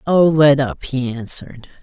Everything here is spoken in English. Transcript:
"Oh, let up," he answered.